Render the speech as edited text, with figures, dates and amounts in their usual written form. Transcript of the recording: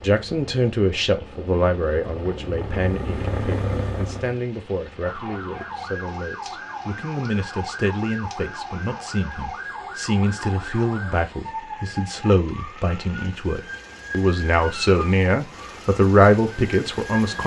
Jackson turned to a shelf of the library on which lay pen, ink, and paper, and standing before it rapidly wrote several notes. Looking the minister steadily in the face, but not seeing him, seeing instead a field of battle, he stood slowly, biting each word. It was now so near that the rival pickets were almost